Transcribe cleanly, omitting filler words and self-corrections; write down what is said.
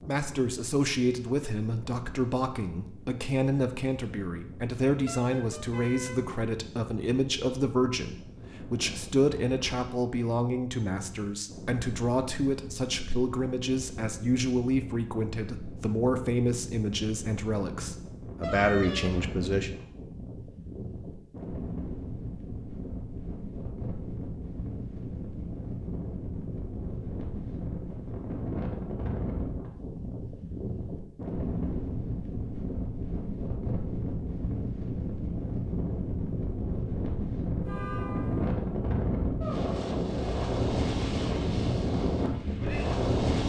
Masters associated with him Dr. Bocking, a canon of Canterbury, and their design was to raise the credit of an image of the Virgin, which stood in a chapel belonging to Masters, and to draw to it such pilgrimages as usually frequented the more famous images and relics. A battery changed position.